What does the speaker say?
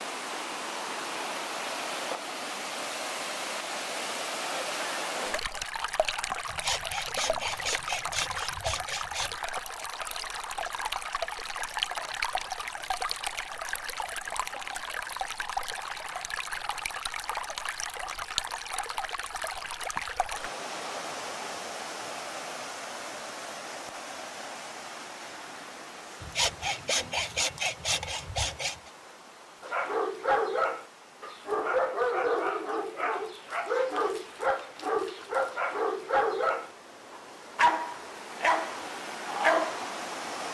(no speech)